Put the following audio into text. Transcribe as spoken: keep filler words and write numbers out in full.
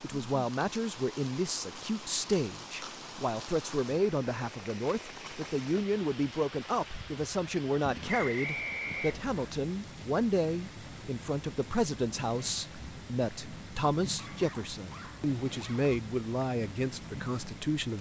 It was while matters were in this acute stage, while threats were made on behalf of the North that the Union would be broken up if assumption were not carried, that Hamilton, one day, in front of the President's house, met Thomas Jefferson. Which is made would lie against the Constitution of